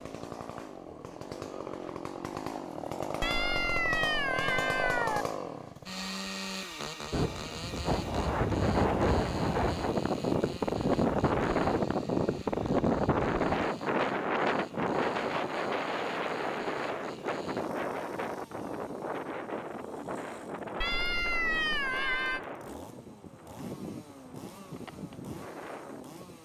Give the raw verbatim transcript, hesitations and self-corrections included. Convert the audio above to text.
(no speech)